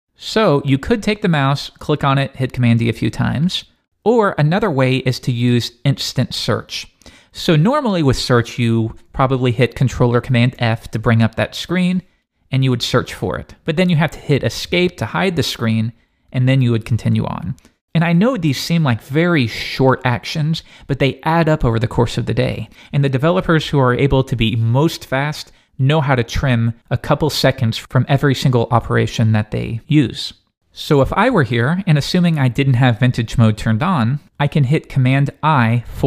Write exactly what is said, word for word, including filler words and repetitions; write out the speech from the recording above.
So you could take the mouse, click on it, hit Command D a few times, or another way is to use instant search. So normally with search, you probably hit Control or Command F to bring up that screen, and you would search for it. But then you have to hit Escape to hide the screen, and then you would continue on. And I know these seem like very short actions, but they add up over the course of the day. And the developers who are able to be most fast know how to trim a couple seconds from every single operation that they use. So if I were here, and assuming I didn't have vintage mode turned on, I can hit Command I